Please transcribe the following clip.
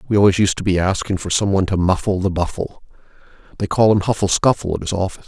We always used to be asking for someone to muffle the Buffle. They call him Huffle Scuffle at his office.